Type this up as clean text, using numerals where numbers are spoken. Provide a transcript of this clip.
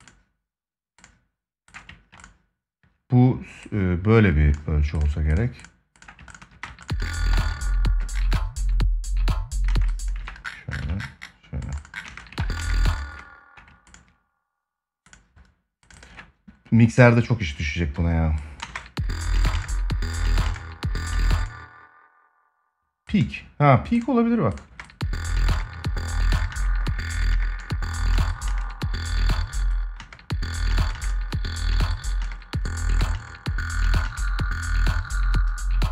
Bu böyle bir ölçü olsa gerek. Şöyle. Mikserde çok iş düşecek buna ya. Peak. Ha, peak olabilir bak.